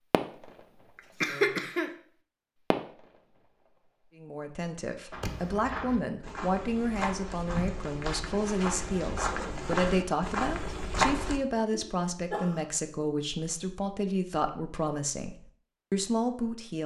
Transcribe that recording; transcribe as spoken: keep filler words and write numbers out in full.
Being more attentive. A black woman, wiping her hands upon her apron, was close at his heels. What had they talked about? Chiefly about his prospect in Mexico, which Mister Pontellier thought were promising. Her small boot heel